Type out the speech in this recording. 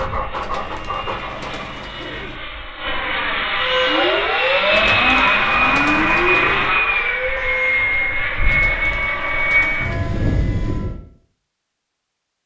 (no speech)